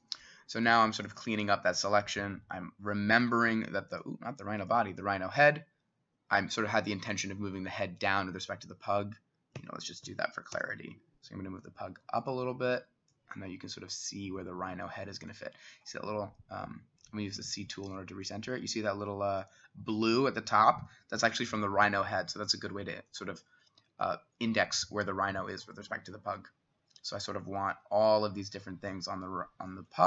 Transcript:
So now I'm sort of cleaning up that selection. I'm remembering that not the rhino body, the rhino head. I sort of had the intention of moving the head down with respect to the pug. Let's just do that for clarity. So I'm going to move the pug up a little bit, and now you can sort of see where the rhino head is going to fit. See that little, I'm going to use the C tool in order to recenter it. You see that little blue at the top? That's actually from the rhino head, so that's a good way to sort of index where the rhino is with respect to the pug. So I sort of want all of these different things on the pug.